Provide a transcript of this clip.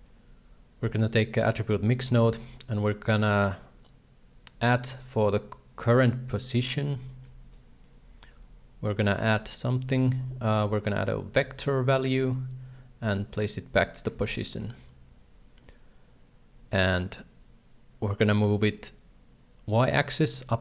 we're going to take attribute mix node, and we're going to add for the current position, we're going to add something. We're going to add a vector value and place it back to the position. And we're going to move it y-axis up